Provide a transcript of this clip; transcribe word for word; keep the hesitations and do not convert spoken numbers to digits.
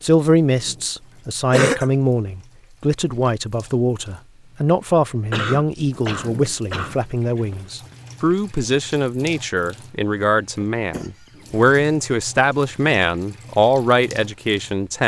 Silvery mists, a sign of coming morning, glittered white above the water, and not far from him young eagles were whistling and flapping their wings. True position of nature in regard to man, wherein to establish man all right education tends.